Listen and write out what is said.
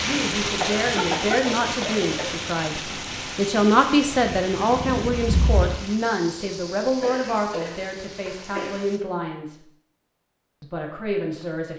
You should dare not to do, she cried. It shall not be said that in all Count William's court none save the rebel Lord of Arkell dared to face Count William's lions. But a craven, sir, is a